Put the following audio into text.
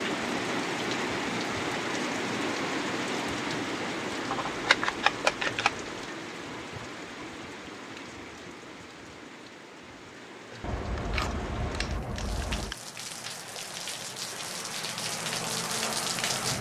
(no speech)